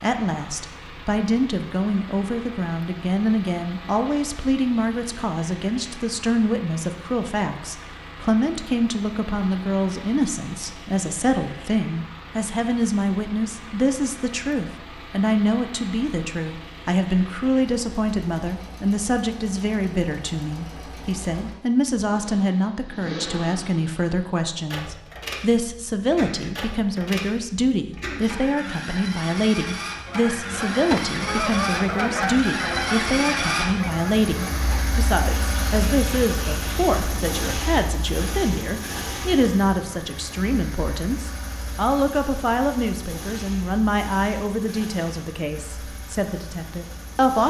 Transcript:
At last, by dint of going over the ground again and again, always pleading Margaret's cause against the stern witness of cruel facts, Clement came to look upon the girl's innocence as a settled thing. As heaven is my witness, this is the truth, and I know it to be the truth. I have been cruelly disappointed, Mother, and the subject is very bitter to me, he said, and Mrs. Austen had not the courage to ask any further questions. This civility becomes a rigorous duty if they are accompanied by a lady. This civility becomes a rigorous duty if they are accompanied by a lady. Besides, as this is the fourth that you have had since you have been here, it is not of such extreme importance. I'll look up a file of newspapers and run my eye over the details of the case, said the detective. I'll